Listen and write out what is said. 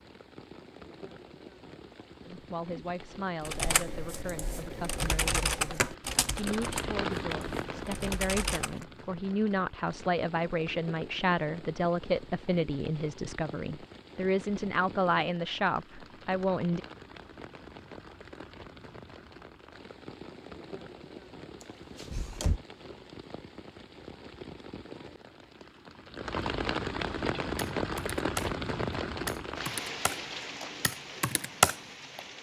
While his wife smiled as at the recurrence of a customary witticism, he moved toward the door, stepping very gently, for he knew not how slight a vibration might shatter the delicate affinity in his discovery. "There isn't an alkali in the shop. I won't